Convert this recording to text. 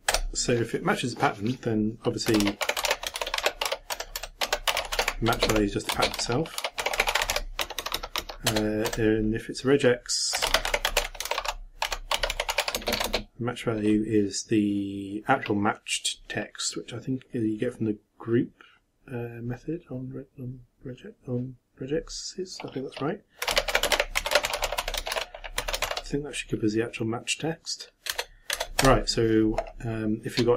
So if it matches the pattern, then obviously match value is just the pattern itself. And if it's a regex, match value is the actual matched text, which I think you get from the group method on regexes. I think that's right. I think that should give us the actual matched text. Right, so if you've got